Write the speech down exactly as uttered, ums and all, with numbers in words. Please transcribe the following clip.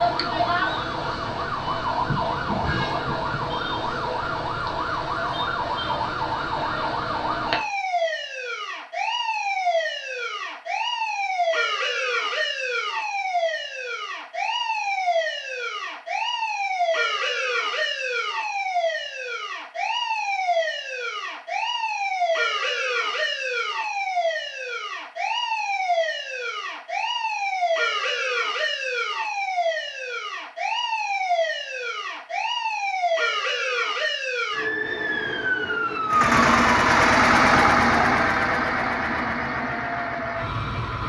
(no speech)